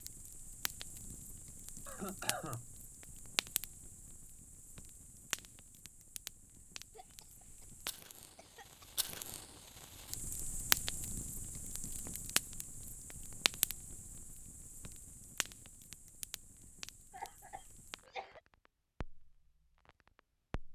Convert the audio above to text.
(no speech)